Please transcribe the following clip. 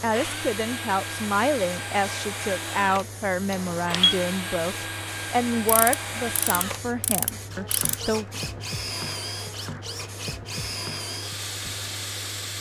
Alice couldn't help smiling as she took out her memorandum book and worked the sum for him.